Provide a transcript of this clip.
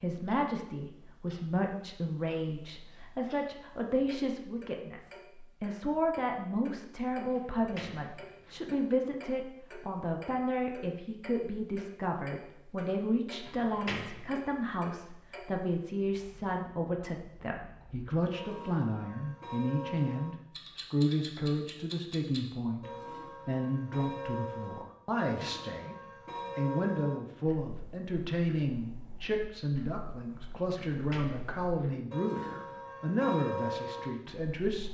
His Majesty was much enraged at such audacious wickedness, and swore that most terrible punishment should be visited on the offender if he could be discovered. When they reached the last custom house, the vizier's son overtook them. He clutched a flat iron in each hand, screwed his courage to the sticking point, and dropped to the floor. I state a window full of entertaining chicks and ducklings clustered round a colony brooder. Another of Vesey Street's interests